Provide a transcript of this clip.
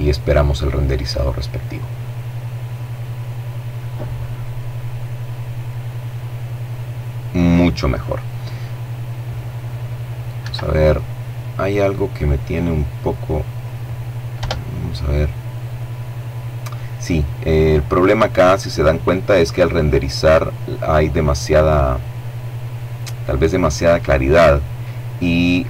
y esperamos el renderizado respectivo. Mucho mejor. Vamos a ver, hay algo que me tiene un poco... Vamos a ver. Sí, el problema acá, si se dan cuenta, es que al renderizar hay demasiada, tal vez demasiada claridad, y